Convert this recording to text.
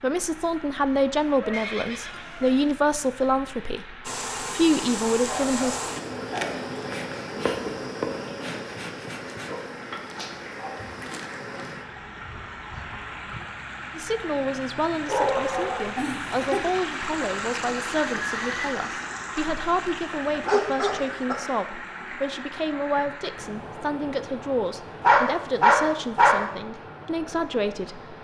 But Mr. Thornton had no general benevolence, no universal philanthropy. Few even would have given his... The signal was as well understood by Cynthia as the whole of Apollo was by the servants of Nicola. She had hardly given way to the first choking sob, when she became aware of Dixon standing at her drawers and evidently searching for something. She exaggerated,